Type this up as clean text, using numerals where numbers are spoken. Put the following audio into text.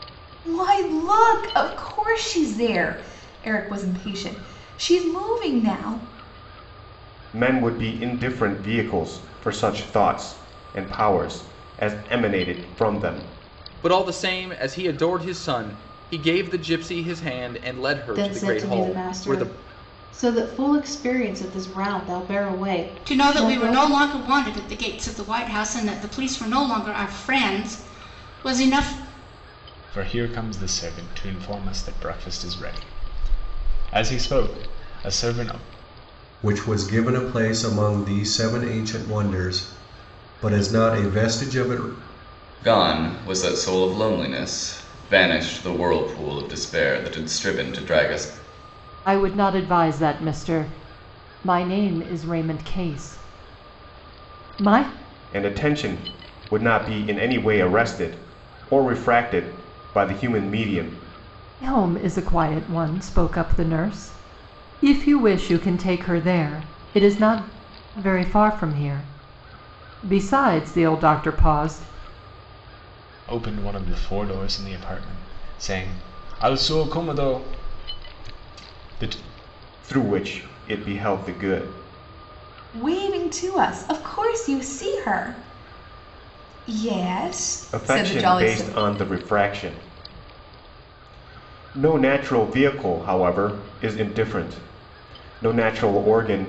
Why, look, of course she's there. Eric was impatient. She's moving now. Men would be indifferent vehicles for such thoughts and powers as emanated from them. But all the same, as he adored his son, he gave the gypsy his hand and led her to the great hall, where so that full experience of this round thou bear away. To know that we were no longer wanted at the gates of the White House, and that the police were no longer our friends, was enough. For here comes the servant to inform us that breakfast is ready. As he spoke, a servant which was given a place among these 7 ancient wonders, but as not a vestige of it. Gone was that soul of loneliness, vanished the whirlpool of despair that had striven to drag us. I would not advise that, mister. My name is Raymond Case. And attention would not be in any way arrested or refracted by the human medium. My home is a quiet one, spoke up the nurse. If you wish, you can take her there. It is not very far from here. Besides, the old doctor paused, opened one of the 4 doors in the apartment, saying, "Al suo comodo," through which it beheld the good. Waving to us. Of course you see her. Yes, affection based on the refraction. No natural vehicle, however, is indifferent. No natural organ